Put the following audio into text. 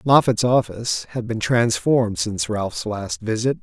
Moffat's office had been transformed since Ralph's last visit.